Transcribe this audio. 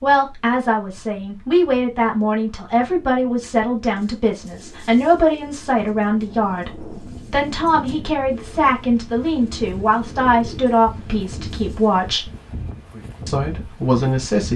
Well, as I was saying, we waited that morning till everybody was settled down to business, and nobody in sight around the yard. Then Tom he carried the sack into the lean-to, whilst I stood off a piece to keep watch. Side was a necessity.